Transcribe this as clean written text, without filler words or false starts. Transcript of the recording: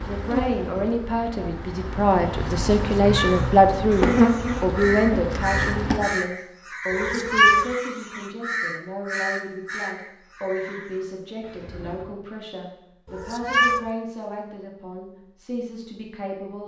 The brain or any part of it be deprived of the circulation of blood through it, or be rendered partially bloodless, or if it be excessively congested and overloaded with blood, or if it be subjected to local pressure, the part of the brain so acted upon ceases to be capable